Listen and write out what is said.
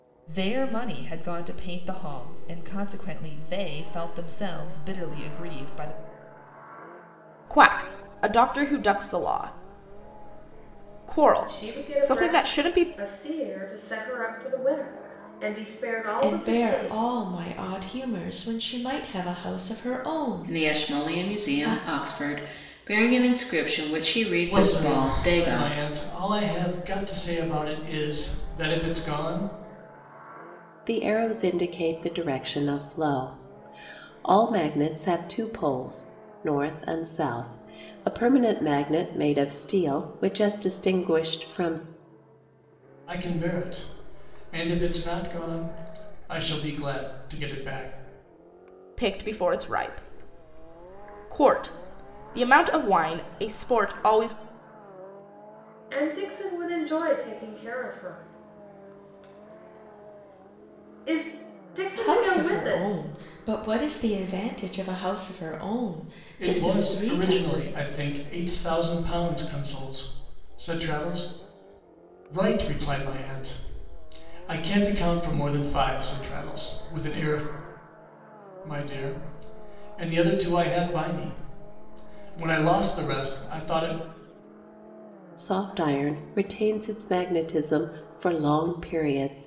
Their money had gone to paint the hall, and consequently they felt themselves bitterly aggrieved by the... Quack, a doctor who ducks the law. Quarrel, something that shouldn't be... A seer to set her up for the winter, and be spared all and bear all my odd humors when she might have a house of her own. In the Ashmolean Museum, Oxford, bearing an inscription which he reads as small, Dagon. All I have got to say about it is that if it's gone... The arrows indicate the direction of flow. All magnets have 2 poles, north and south. A permanent magnet made of steel, which is distinguished from... I can bear it, and if it's not gone, I shall be glad to get it back. Picked before it's ripe. Quart, the amount of wine a sport always... And Dixon would enjoy taking care of her. Is Dixon to go with us? But what is the advantage of a house of her own? It was originally, I think, 8,000 pounds, consols, said Travers. Right, replied my aunt. I can't account for more than 5, said Travers, with an air of... My dear, and the other 2 I have by me. When I lost the rest, I thought it... Soft iron retains its magnetism for long periods.